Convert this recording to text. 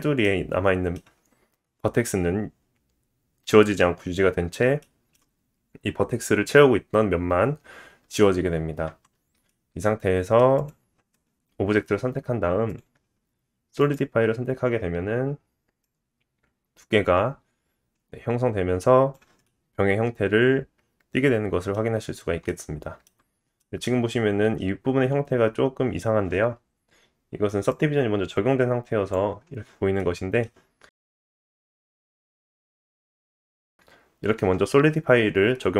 테두리에 남아있는 버텍스는 지워지지 않고 유지가 된 채 이 버텍스를 채우고 있던 면만 지워지게 됩니다. 이 상태에서 오브젝트를 선택한 다음 솔리디파이를 선택하게 되면은 두께가 형성되면서 병의 형태를 띠게 되는 것을 확인하실 수가 있겠습니다. 지금 보시면은 이 윗부분의 형태가 조금 이상한데요. 이것은 सब디비전이 먼저 적용된 상태여서 이렇게 보이는 것인데, 이렇게 먼저 솔리디파이를 적용